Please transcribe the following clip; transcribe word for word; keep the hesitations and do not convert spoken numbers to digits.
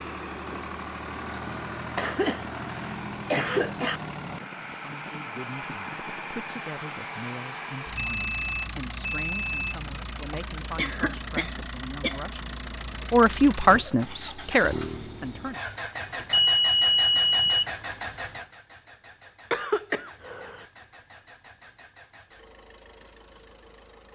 Clumsy wooden towns put together with nails and twine. In spring and summer, when they can find fresh grasses and young rushes, or a few parsnips, carrots, and turnips.